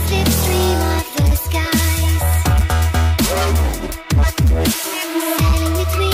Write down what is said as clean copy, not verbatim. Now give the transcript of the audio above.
(no speech)